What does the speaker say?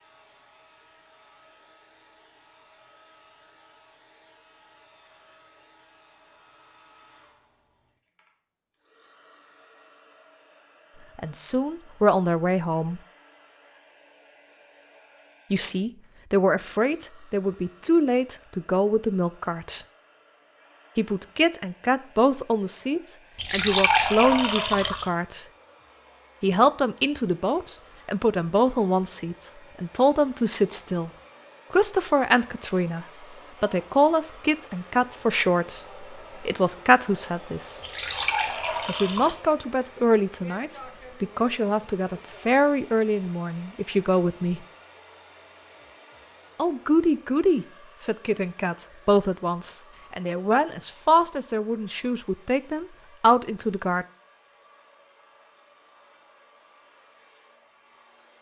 And soon we're on their way home. You see, they were afraid they would be too late to go with the milk cart. He put Kit and Kat both on the seat and he walked slowly beside the cart. He helped them into the boat and put them both on one seat and told them to sit still. Christopher and Katrina, but they call us Kit and Kat for short. It was Kat who said this. But you must go to bed early tonight, because you'll have to get up very early in the morning if you go with me. Oh goody goody, said Kit and Kat, both at once, and they ran as fast as their wooden shoes would take them out into the garden.